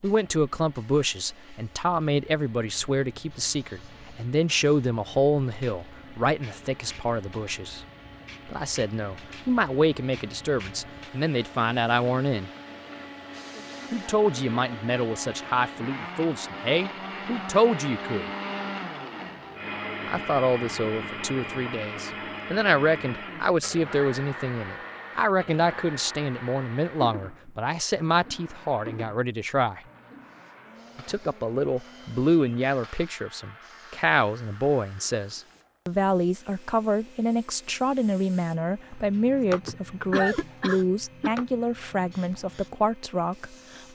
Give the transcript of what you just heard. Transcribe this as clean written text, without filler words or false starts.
We went to a clump of bushes, and Tom made everybody swear to keep the secret, and then showed them a hole in the hill, right in the thickest part of the bushes. But I said no. He might wake and make a disturbance, and then they'd find out I weren't in. Who told you mightn't meddle with such highfalutin foolishness, hey? Who told you could? I thought all this over for 2 or 3 days, and then I reckoned I would see if there was anything in it. I reckoned I couldn't stand it more than a minute longer, but I set my teeth hard and got ready to try. I took up a little blue and yellow picture of some cows and a boy and says, "The valleys are covered in an extraordinary manner by myriads of great, loose, angular fragments of the quartz rock,